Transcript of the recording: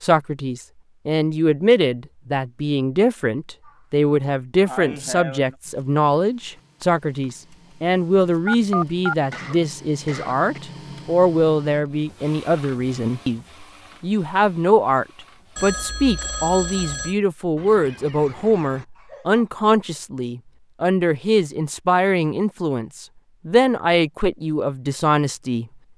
Socrates: And you admitted that being different, they would have different subjects of knowledge? Socrates: And will the reason be that this is his art, or will there be any other reason? You have no art, but speak all these beautiful words about Homer unconsciously under his inspiring influence. Then I acquit you of dishonesty.